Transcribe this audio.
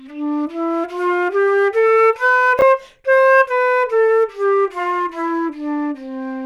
(no speech)